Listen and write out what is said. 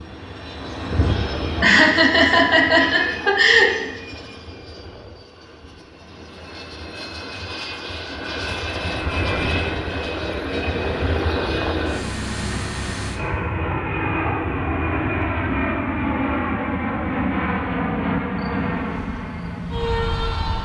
(no speech)